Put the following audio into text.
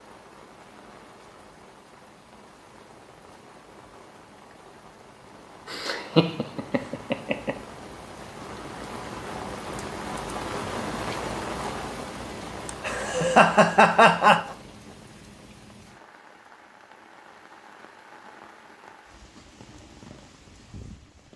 (no speech)